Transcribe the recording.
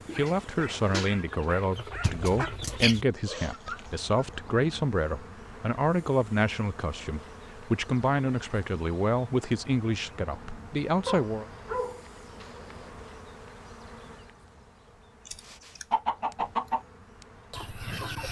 He left her suddenly in the corredor to go and get his hat, a soft grey sombrero, an article of national costume, which combined unexpectedly well with his English get-up. The outside world.